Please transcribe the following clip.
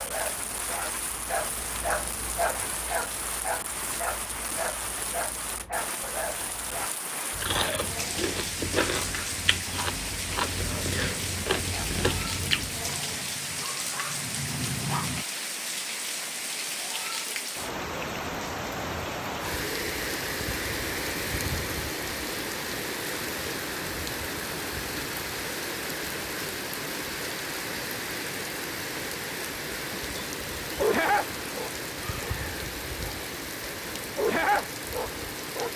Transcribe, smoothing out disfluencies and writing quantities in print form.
(no speech)